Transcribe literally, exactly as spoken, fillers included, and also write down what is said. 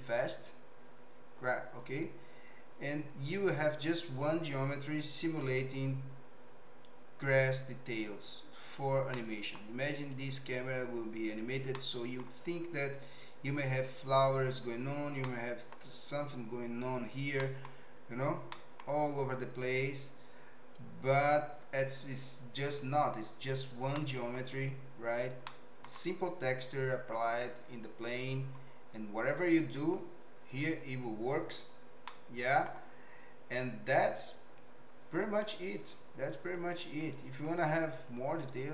fast graph, okay? And you will have just one geometry simulating grass details for animation. Imagine this camera will be animated, so you think that you may have flowers going on, you may have something going on here, you know, all over the place, but it's, it's just not, it's just one geometry, right? Simple texture applied in the plane, and whatever you do here, it will works, yeah. And that's pretty much it. That's pretty much it. If you want to have more details,